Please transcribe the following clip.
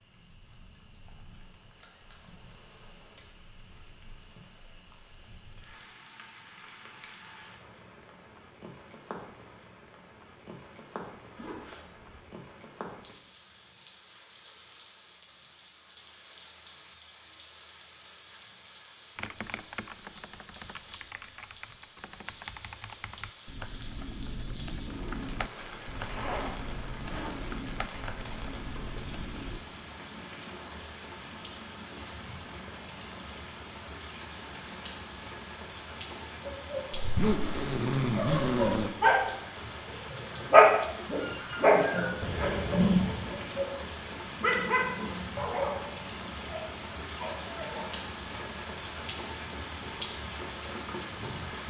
(no speech)